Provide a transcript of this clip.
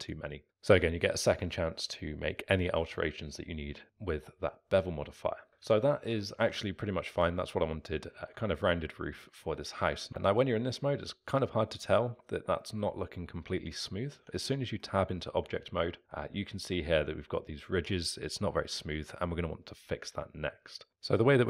too many. So again, you get a second chance to make any alterations that you need with that bevel modifier. So that is actually pretty much fine. That's what I wanted, a kind of rounded roof for this house. Now, when you're in this mode, it's kind of hard to tell that that's not looking completely smooth. As soon as you tab into object mode, you can see here that we've got these ridges. It's not very smooth, and we're going to want to fix that next. So the way that we're